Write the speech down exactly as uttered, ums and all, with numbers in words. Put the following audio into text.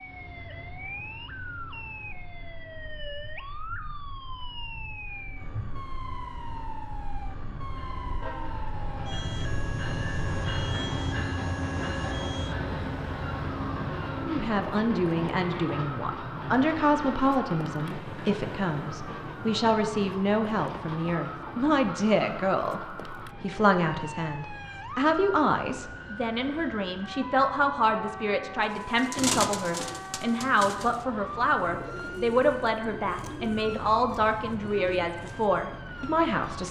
Have undoing and doing one. Under cosmopolitanism, if it comes, we shall receive no help from the earth. My dear girl. He flung out his hand. Have you eyes? Then in her dream, she felt how hard the spirits tried to tempt and trouble her, and how, but for her flower, they would have led her back and made all dark and dreary as before. My house to